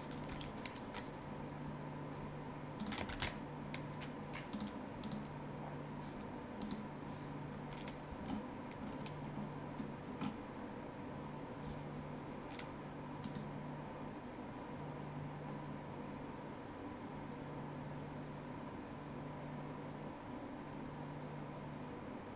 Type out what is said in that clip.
(no speech)